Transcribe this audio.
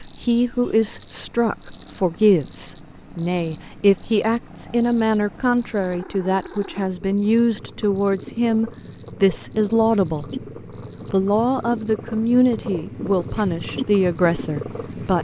He who is struck forgives. Nay, if he acts in a manner contrary to that which has been used towards him, this is laudable. The law of the community will punish the aggressor, but